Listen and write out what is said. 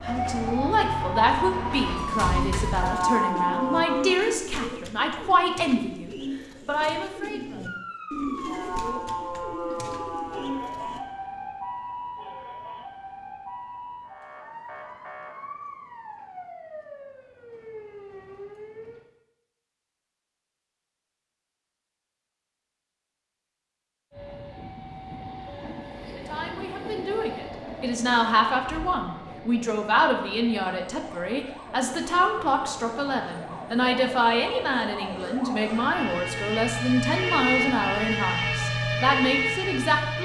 How delightful that would be, cried Isabella, turning round. My dearest Catherine, I quite envy you, but I am afraid not. It is now 1:30. We drove out of the inn-yard at Tetbury as the town clock struck 11, and I defy any man in England to make my horse go less than 10 miles an hour in harness. That makes it exactly